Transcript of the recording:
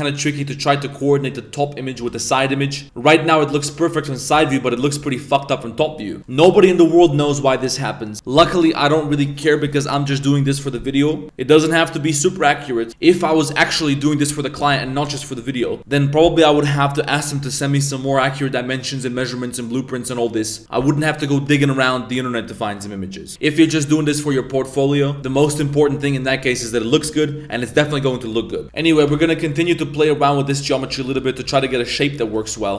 kind of tricky to try to coordinate the top image with the side image. Right now it looks perfect from side view, but it looks pretty fucked up from top view. Nobody in the world knows why this happens. Luckily, I don't really care because I'm just doing this for the video. It doesn't have to be super accurate. If I was actually doing this for the client and not just for the video, then probably I would have to ask them to send me some more accurate dimensions and measurements and blueprints and all this. I wouldn't have to go digging around the internet to find some images. If you're just doing this for your portfolio, the most important thing in that case is that it looks good, and it's definitely going to look good. Anyway, we're going to continue to play around with this geometry a little bit to try to get a shape that works well.